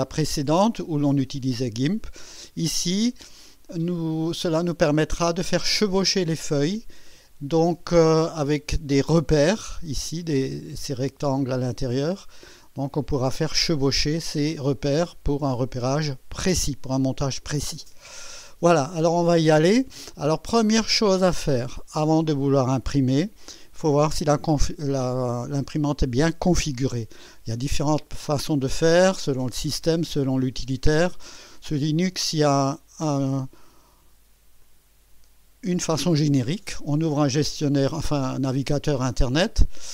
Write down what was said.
La précédente où l'on utilisait GIMP. Ici, cela nous permettra de faire chevaucher les feuilles, donc avec des repères, ici, ces rectangles à l'intérieur. Donc on pourra faire chevaucher ces repères pour un repérage précis, pour un montage précis. Voilà, alors on va y aller. Alors première chose à faire, avant de vouloir imprimer, il faut voir si l'imprimante est bien configurée. Il y a différentes façons de faire, selon le système, selon l'utilitaire. Sur Linux, il y a une façon générique. On ouvre un gestionnaire, enfin un navigateur Internet.